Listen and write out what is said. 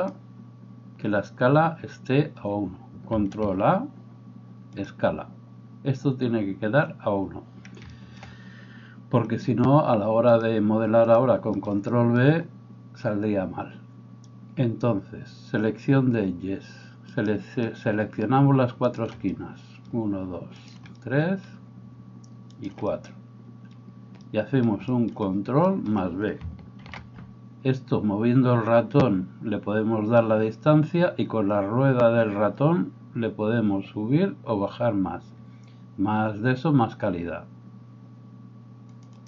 que la escala esté a 1. Control A, escala. Esto tiene que quedar a 1. Porque si no, a la hora de modelar ahora con control B, saldría mal. Entonces, selección de edges. Seleccionamos las 4 esquinas. 1, 2, 3 y 4. Y hacemos un control más B. Esto, moviendo el ratón, le podemos dar la distancia y con la rueda del ratón le podemos subir o bajar más. Más de eso, más calidad.